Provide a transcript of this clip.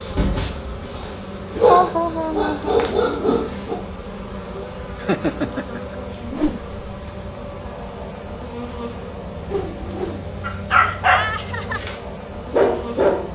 (no speech)